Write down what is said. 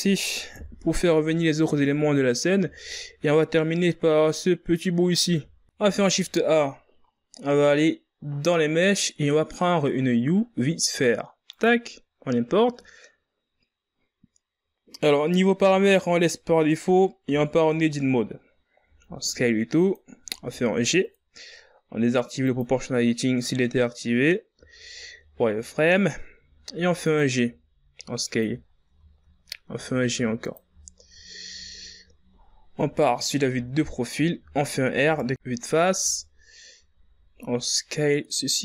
pour faire revenir les autres éléments de la scène. Et on va terminer par ce petit bout ici. On va faire un Shift A. On va aller dans les mèches et on va prendre une UV Sphere. Tac, on importe. Alors, niveau paramètres, on laisse par défaut et on part en Edit Mode. On scale et tout. On va faire un G. On désactive le Proportional Editing s'il était activé. Wireframe. Et on fait un G. On scale. On fait un G encore. On part sur la vue de profil. On fait un R de vue de face. On scale ceci.